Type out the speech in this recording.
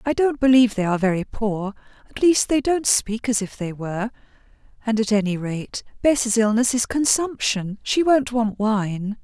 I don't believe they are very poor, at least they don't speak as if they were. And at any rate, Bess's illness is consumption. She won't want wine.